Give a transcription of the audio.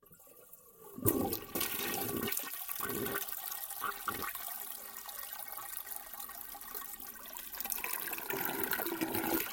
(no speech)